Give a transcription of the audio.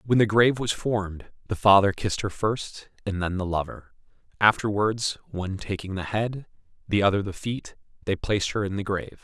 When the grave was formed, the father kissed her first, and then the lover. Afterwards, one taking the head, the other the feet, they placed her in the grave.